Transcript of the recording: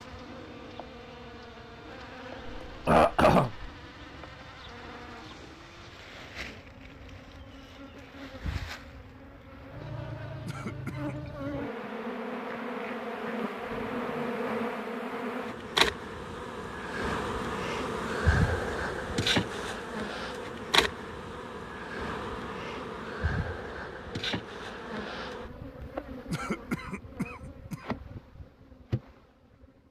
(no speech)